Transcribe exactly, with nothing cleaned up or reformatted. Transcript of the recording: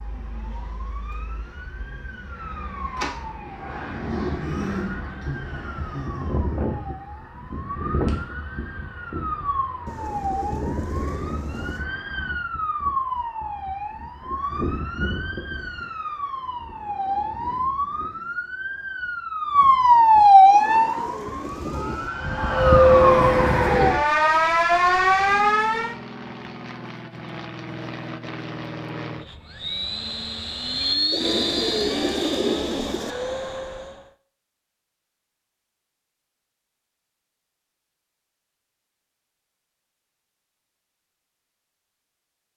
(no speech)